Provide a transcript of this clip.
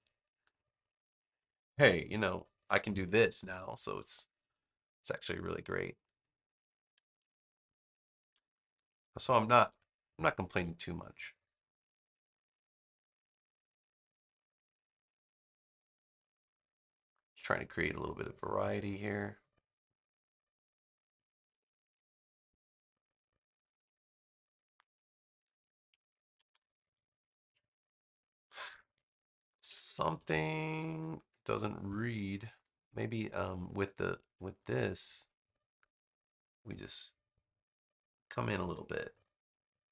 hey, you know, I can do this now. So it's actually really great. So I'm not complaining too much. Just trying to create a little bit of variety here. Something doesn't read. Maybe with this we just come in a little bit.